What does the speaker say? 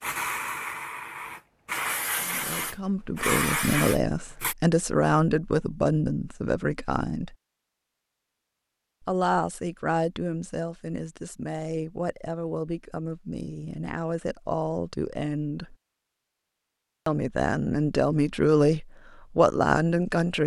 Comfortable with nevertheless, and is surrounded with abundance of every kind. Alas, he cried to himself in his dismay, whatever will become of me, and how is it all to end? Tell me then, and tell me truly, what land and country